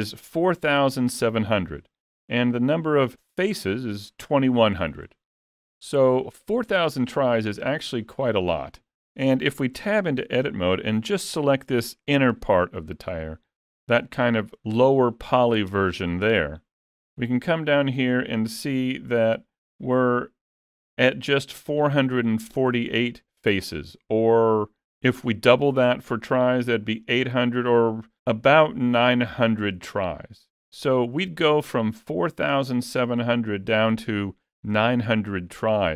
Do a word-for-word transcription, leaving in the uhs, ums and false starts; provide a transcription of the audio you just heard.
is four thousand seven hundred, and the number of faces is twenty-one hundred. So four thousand tries is actually quite a lot. And if we tab into edit mode and just select this inner part of the tire, that kind of lower poly version there, we can come down here and see that we're at just four hundred forty-eight faces, or if we double that for tries, that'd be eight hundred, or about nine hundred tries. So we'd go from four thousand seven hundred down to nine hundred tries.